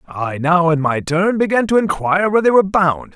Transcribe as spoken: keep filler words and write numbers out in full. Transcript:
I now in my turn began to inquire where they were bound.